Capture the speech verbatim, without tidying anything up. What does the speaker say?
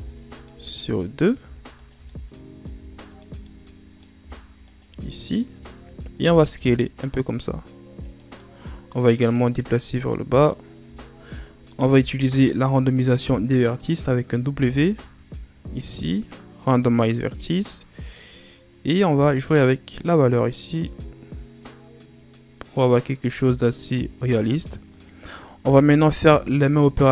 sur deux. Ici. Et on va scaler un peu comme ça. On va également déplacer vers le bas. On va utiliser la randomisation des vertices avec un W. Ici. Randomize vertice. Et on va jouer avec la valeur ici. Pour avoir quelque chose d'assez réaliste. On va maintenant faire la même opération